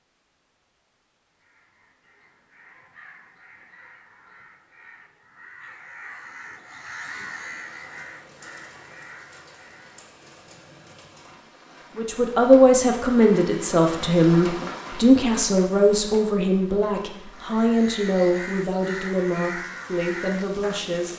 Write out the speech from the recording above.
which would otherwise have commended itself to him. Ducastle rose over him black, high and low, without a glimmer, than her blushes.